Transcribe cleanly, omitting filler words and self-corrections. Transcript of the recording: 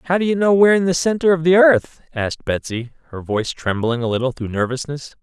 "How do you know we're in the center of the earth?" asked Betsy, her voice trembling a little through nervousness.